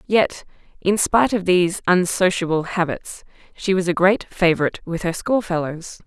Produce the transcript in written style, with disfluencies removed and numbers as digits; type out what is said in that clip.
Yet, in spite of these unsociable habits, she was a great favourite with her schoolfellows.